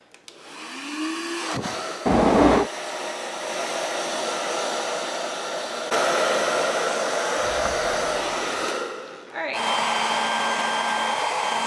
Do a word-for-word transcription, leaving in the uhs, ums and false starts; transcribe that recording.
All right.